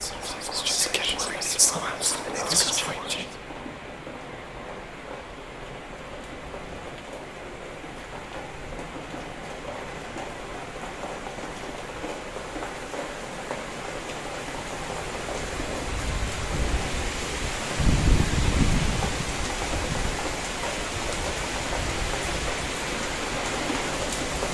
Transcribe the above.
(no speech)